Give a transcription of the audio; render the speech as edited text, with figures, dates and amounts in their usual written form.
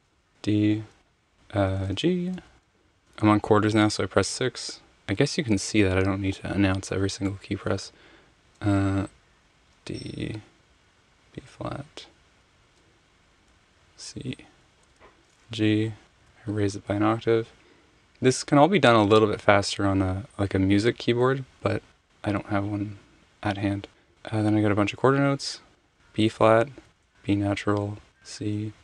D, G. I'm on quarters now, so I press 6. I guess you can see that I don't need to announce every single key press. D, B flat, C, G, raise it by an octave. This can all be done a little bit faster on like a music keyboard, but I don't have one at hand. Then I got a bunch of quarter notes, B flat, B natural, C,